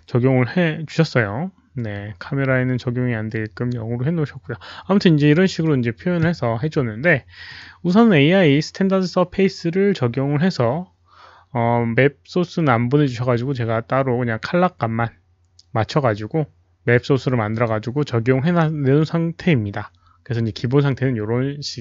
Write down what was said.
적용을 해 주셨어요. 네, 카메라에는 적용이 안 되게끔 0으로 해 놓으셨고요. 아무튼 이제 이런 식으로 이제 표현을 해서 해줬는데, 우선 AI 스탠다드 서페이스를 적용을 해서 맵 소스는 안 보내주셔가지고 제가 따로 그냥 칼라값만 맞춰가지고 맵 소스를 만들어가지고 적용해 놓은 상태입니다. 그래서 이제 기본 상태는 이런